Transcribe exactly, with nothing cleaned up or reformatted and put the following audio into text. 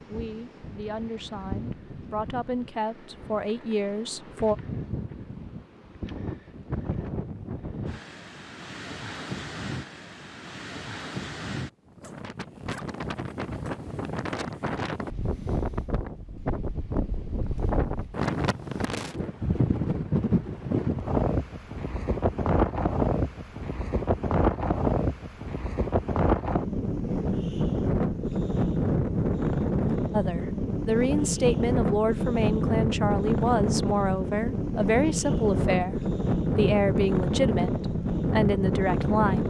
We, the undersigned, brought up and kept for eight years for The reinstatement of Lord Fermain Clancharlie was, moreover, a very simple affair, the heir being legitimate, and in the direct line.